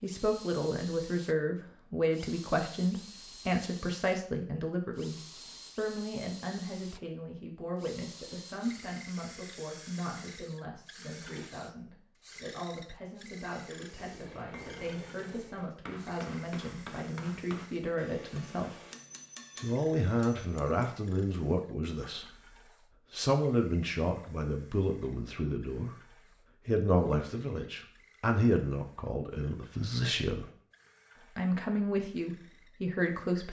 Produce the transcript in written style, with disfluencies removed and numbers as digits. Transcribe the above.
He spoke little and with reserve, waited to be questioned, answered precisely and deliberately. Firmly and unhesitatingly he bore witness that the sum spent a month before could not have been less than 3,000. That all the peasants about here would testify that they had heard the sum of 3,000 mentioned by Dmitri Fyodorovitch himself. So all we had for our afternoon's work was this. Someone had been shot by the bullet that went through the door. He had not left the village, and he had not called in the physician. "I'm coming with you," he heard close